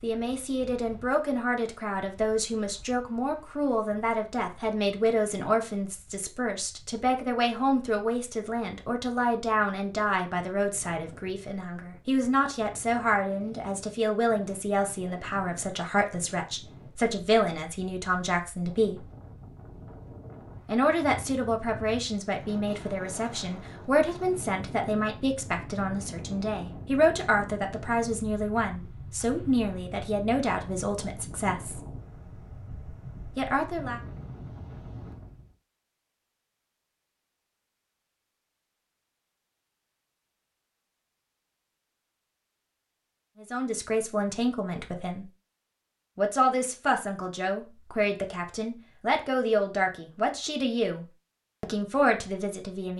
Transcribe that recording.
The emaciated and broken-hearted crowd of those whom a stroke more cruel than that of death had made widows and orphans dispersed, to beg their way home through a wasted land, or to lie down and die by the roadside of grief and hunger. He was not yet so hardened as to feel willing to see Elsie in the power of such a heartless wretch, such a villain as he knew Tom Jackson to be. In order that suitable preparations might be made for their reception, word had been sent that they might be expected on a certain day. He wrote to Arthur that the prize was nearly won, so nearly that he had no doubt of his ultimate success. Yet Arthur lacked. His own disgraceful entanglement with him. "What's all this fuss, Uncle Joe?" queried the captain. "Let go the old darky. What's she to you?" Looking forward to the visit to Viamede,